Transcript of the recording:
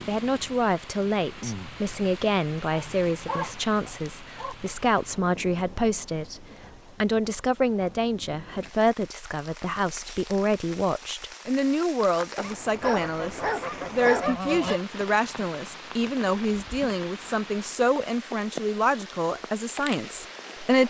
They had not arrived till late, missing again by a series of mischances the scouts Marjorie had posted, and on discovering their danger had further discovered the house to be already watched. In the new world of the psychoanalysts, there is confusion for the rationalist, even though he is dealing with something so inferentially logical as a science. In a